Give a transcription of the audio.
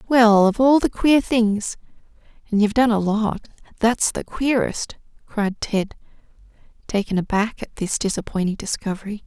"Well, of all the queer things! And you've done a lot. That's the queerest," cried Ted, taken aback at this disappointing discovery.